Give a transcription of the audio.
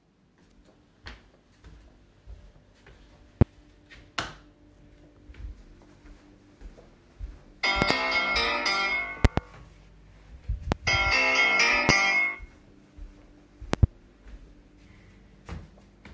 (no speech)